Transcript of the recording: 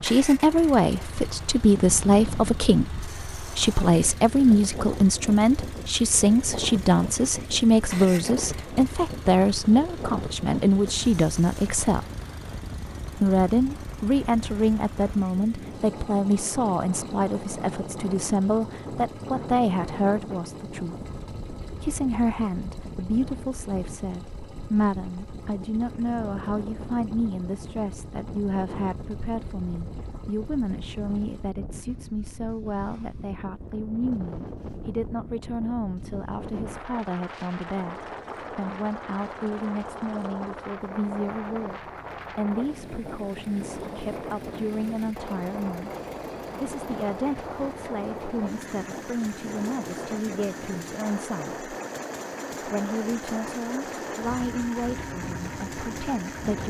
She is in every way fit to be the slave of a king. She plays every musical instrument, she sings, she dances, she makes verses. In fact, there is no accomplishment in which she does not excel. Nureddin, re-entering at that moment, they plainly saw, in spite of his efforts to dissemble, that what they had heard was the truth. Kissing her hand, the beautiful slave said, "Madam, I do not know how you find me in this dress that you have had prepared for me. Your women assure me that it suits me so well that they hardly knew me." He did not return home till after his father had gone to bed, and went out early next morning before the vizier awoke, and these precautions he kept up during an entire month. This is the identical slave whom, instead of bringing to your majesty, he gave to his own son. When he returns home, lie in wait for him and pretend that